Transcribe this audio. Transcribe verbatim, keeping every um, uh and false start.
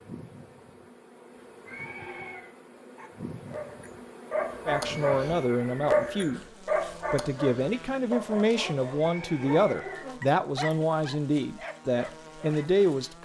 action or another in a mountain feud, but to give any kind of information of one to the other, that was unwise indeed. That in the day it was